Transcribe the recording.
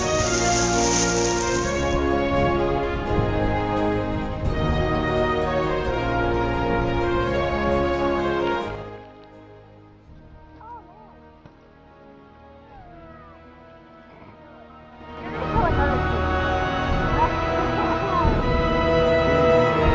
(no speech)